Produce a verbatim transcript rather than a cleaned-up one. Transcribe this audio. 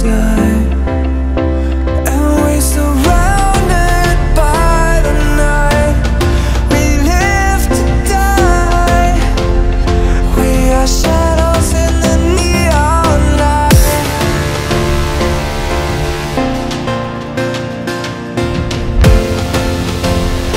sky, and we're surrounded by the night. We live to die. We are shadows in the neon light.